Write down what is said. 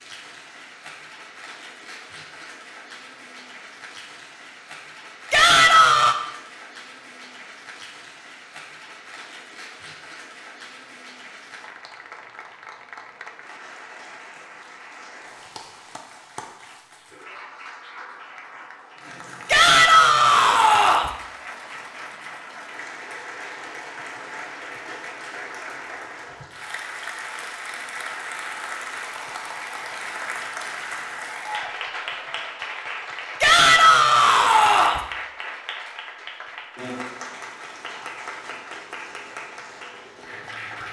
(no speech)